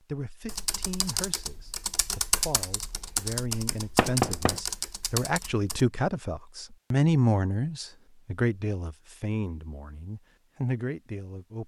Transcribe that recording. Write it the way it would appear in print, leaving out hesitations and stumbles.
There were 15 hearses, the falls varying in expensiveness. There were actually 2 catafalques, many mourners, a great deal of feigned mourning, and a great deal of